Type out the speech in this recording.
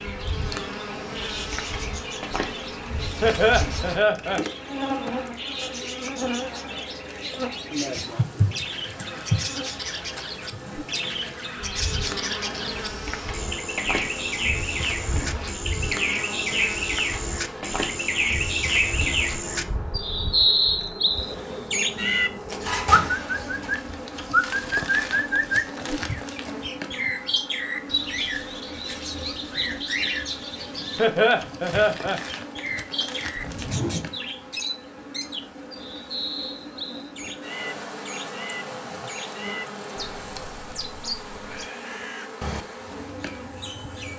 (no speech)